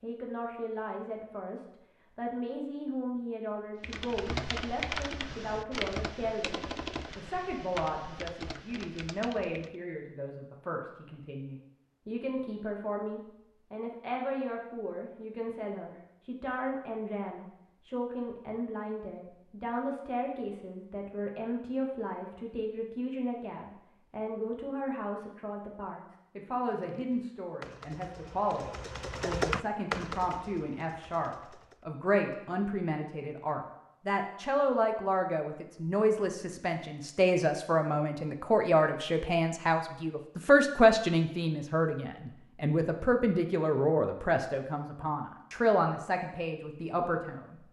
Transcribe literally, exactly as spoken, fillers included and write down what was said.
He could not realize at first that Maisie, whom he had ordered to go, had left him without a word of charity. The second Ballade possesses beauties in no way inferior to those of the first, he continued. You can keep her for me, and if ever you are poor, you can sell her. She turned and ran, choking and blinded, down the staircases that were empty of life to take refuge in a cab and go to her house across the park. It follows a hidden story and has to follow it as the second impromptu in F sharp of great, unpremeditated art. That cello-like largo with its noiseless suspension stays us for a moment in the courtyard of Chopin's House Beautiful. The first questioning theme is heard again, and with a perpendicular roar the presto comes upon us. Trill on the second page with the upper tone.